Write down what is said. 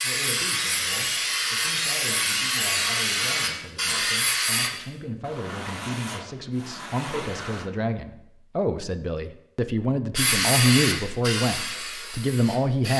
Champion fighter who had been feeding for 6 weeks on purpose kills the dragon. Oh, said Billy, if he wanted to teach them all he knew before he went, to give them all he had.